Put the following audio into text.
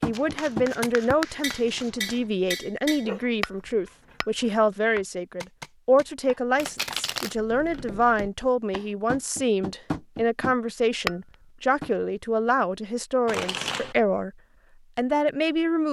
he would have been under no temptation to deviate in any degree from truth, which he held very sacred, or to take a license, which a learned divine told me he once seemed, in a conversation, jocularly to allow to historians for error, and that it may be removed